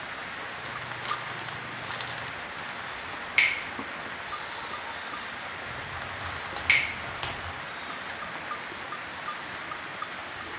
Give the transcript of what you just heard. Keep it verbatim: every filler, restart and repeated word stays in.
(no speech)